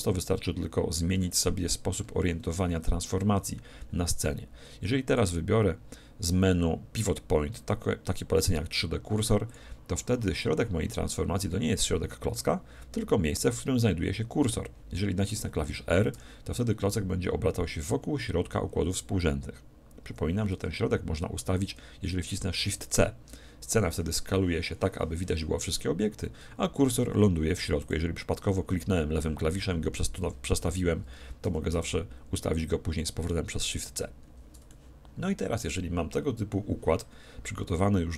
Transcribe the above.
Wystarczy tylko zmienić sobie sposób orientowania transformacji na scenie. Jeżeli teraz wybiorę z menu Pivot Point takie polecenie jak 3D kursor, to wtedy środek mojej transformacji to nie jest środek klocka, tylko miejsce, w którym znajduje się kursor. Jeżeli nacisnę klawisz R, to wtedy klocek będzie obracał się wokół środka układów współrzędnych. Przypominam, że ten środek można ustawić, jeżeli wcisnę Shift-C. Scena wtedy skaluje się tak, aby widać było wszystkie obiekty, a kursor ląduje w środku. Jeżeli przypadkowo kliknąłem lewym klawiszem i go przestawiłem, to mogę zawsze ustawić go później z powrotem przez Shift-C. No i teraz, jeżeli mam tego typu układ przygotowany już